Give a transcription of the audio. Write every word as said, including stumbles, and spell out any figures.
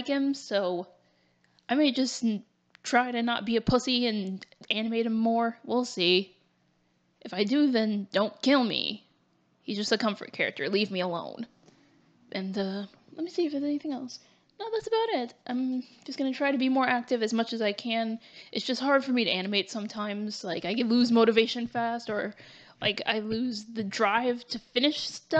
him, so I may just try to not be a pussy and animate him more. We'll see. If I do, then don't kill me. He's just a comfort character. Leave me alone. And, uh, let me see if there's anything else. No, that's about it. I'm just gonna try to be more active as much as I can. It's just hard for me to animate sometimes. Like, I lose motivation fast, or, like, I lose the drive to finish stuff.